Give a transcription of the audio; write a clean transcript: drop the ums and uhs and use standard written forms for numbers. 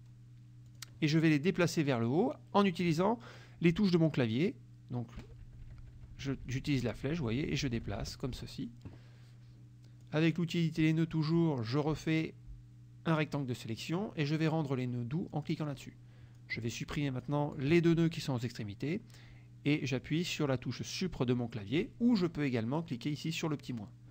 Et je vais les déplacer vers le haut en utilisant les touches de mon clavier. Donc, j'utilise la flèche, vous voyez, et je déplace comme ceci. Avec l'utilité les nœuds toujours, je refais un rectangle de sélection et je vais rendre les nœuds doux en cliquant là-dessus. Je vais supprimer maintenant les deux nœuds qui sont aux extrémités et j'appuie sur la touche Supre de mon clavier, ou je peux également cliquer ici sur le petit moins.